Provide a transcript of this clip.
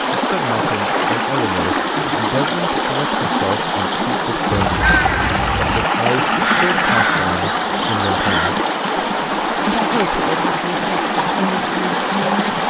said nothing, in Eleanor, and Desmond collect himself and speak with firmness. But as is their custom, she went on. "And I hope that Edward will take an old maid to me.